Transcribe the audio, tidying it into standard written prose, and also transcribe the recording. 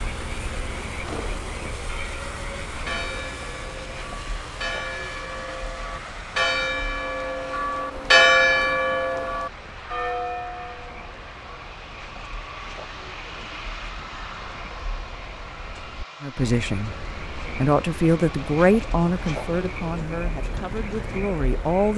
Her position, and ought to feel that the great honor conferred upon her had covered with glory all